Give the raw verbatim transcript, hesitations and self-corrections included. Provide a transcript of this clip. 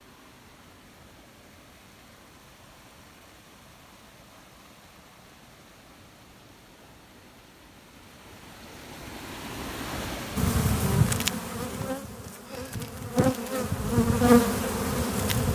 (no speech)